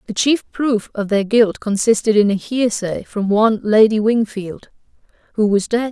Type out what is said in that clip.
The chief proof of their guilt consisted in a hearsay from one Lady Wingfield, who was dead.